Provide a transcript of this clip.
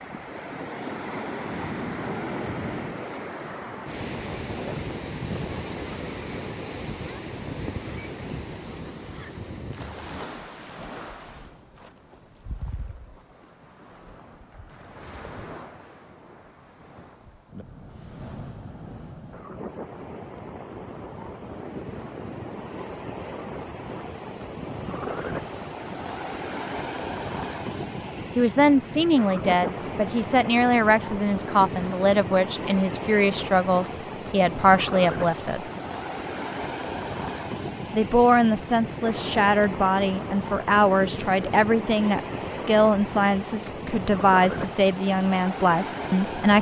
He was then seemingly dead, but he sat nearly erect within his coffin, the lid of which, in his furious struggles, he had partially uplifted. They bore in the senseless, shattered body, and for hours tried everything that skill and science could devise to save the young man's life, and